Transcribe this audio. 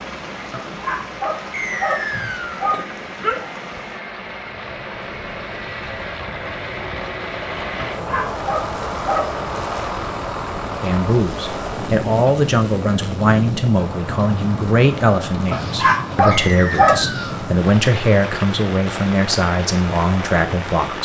Bamboos, and all the jungle runs whining to Mowgli, calling him great elephant names, over to their roots, and the winter hair comes away from their sides in long draggled locks.